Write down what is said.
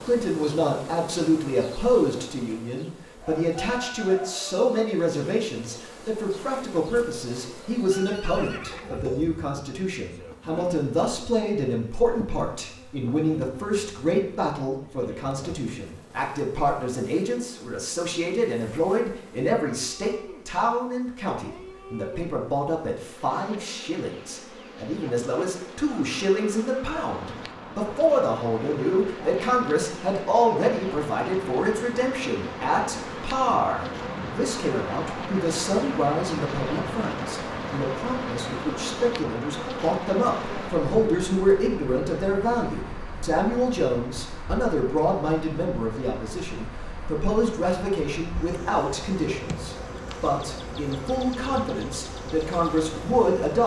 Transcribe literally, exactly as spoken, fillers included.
Clinton was not absolutely opposed to union, but he attached to it so many reservations that for practical purposes, he was an opponent of the new Constitution. Hamilton thus played an important part in winning the first great battle for the Constitution. Active partners and agents were associated and employed in every state, town, and county, and the paper bought up at five shillings, and even as low as two shillings in the pound, before the holder knew that Congress had already provided for its redemption at par. This came about through the sudden rise in the public funds, and the promptness with which speculators bought them up from holders who were ignorant of their value. Samuel Jones, another broad-minded member of the opposition, proposed ratification without conditions, but in full confidence that Congress would adopt